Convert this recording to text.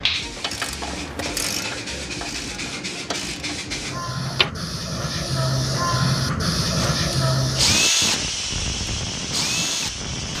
(no speech)